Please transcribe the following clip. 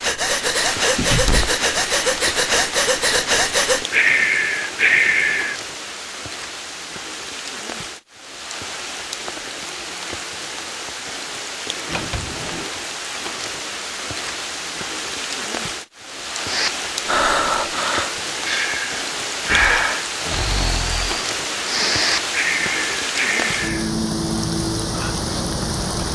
(no speech)